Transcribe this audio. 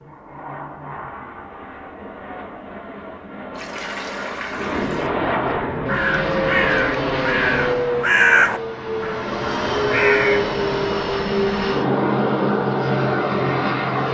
(no speech)